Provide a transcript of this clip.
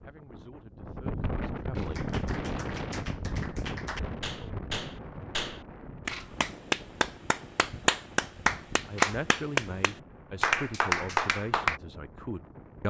Having resorted to third-class travelling, I have naturally made as critical observations as I could.